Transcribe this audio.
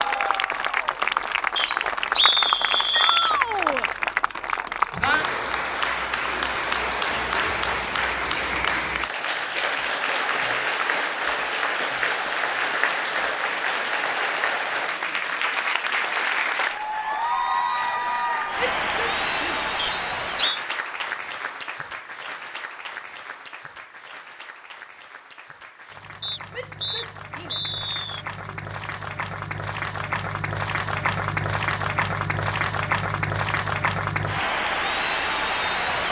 (no speech)